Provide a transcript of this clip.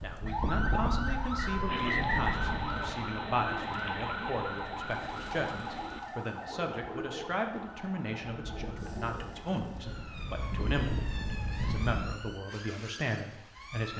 Now, we cannot possibly conceive of reason consciously receiving a bias from any other quarter with respect to its judgments, for then the subject would ascribe the determination of its judgment not to its own reason, but to an implement, as a member of the world of the understanding, and is